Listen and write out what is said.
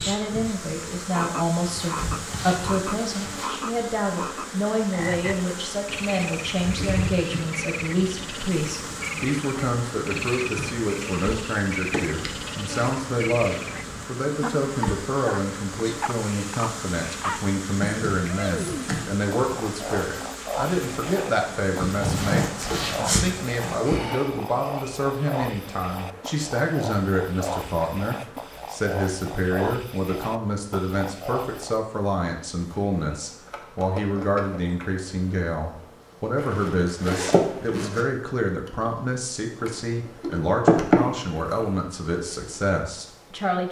That at any rate is now almost certain. Up to the present, she had doubted, knowing the way in which such men would change their engagements at the least caprice. These were tones that reproved the Seawitts were no stranger to, and sounds they loved, for they betokened a thorough and complete feeling of confidence between commander and men, and they worked with spirit. I didn't forget that favor, messmate. Sink me if I wouldn't go to the bottom to serve him any time. She staggers under it, Mr. Faulkner, said his superior, with a calmness that evinced perfect self-reliance and coolness, while he regarded the increasing gale. Whatever her business, it was very clear that promptness, secrecy, and large precaution were elements of its success. Charlie